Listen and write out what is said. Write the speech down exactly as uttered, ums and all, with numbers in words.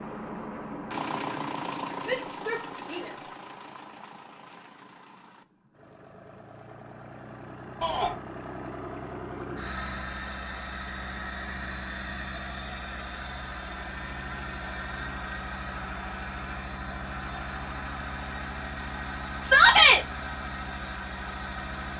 Mister Penis. Ah! Stop it!